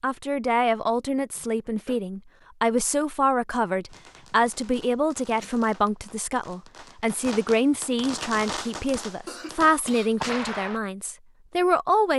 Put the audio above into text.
After a day of alternate sleep and feeding, I was so far recovered as to be able to get from my bunk to the scuttle and see the green seas trying to keep pace with us. Fascinating thing to their minds. They were always